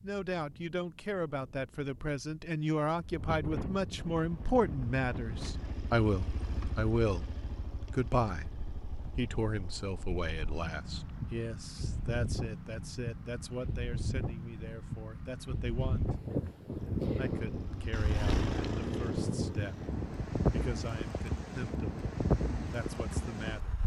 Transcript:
No doubt you don't care about that for the present, and you are occupied with much more important matters. I will. Goodbye. He tore himself away at last. Yes, that's it. That's what they are sending me there for. That's what they want. I couldn't carry out the first step, because I am contemptible. That's what's the matter.